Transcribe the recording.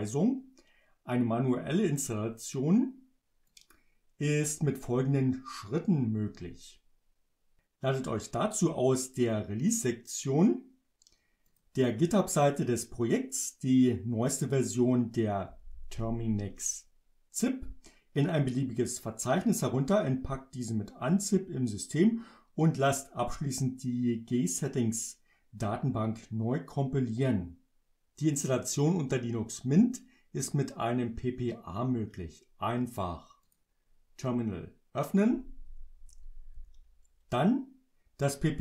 Eine manuelle Installation ist mit folgenden Schritten möglich. Ladet euch dazu aus der Release-Sektion der GitHub-Seite des Projekts die neueste Version der Terminix ZIP in ein beliebiges Verzeichnis herunter, entpackt diese mit unzip im System und lasst abschließend die G-Settings-Datenbank neu kompilieren. Die Installation unter Linux Mint ist mit einem PPA möglich. Einfach Terminal öffnen, dann das PPA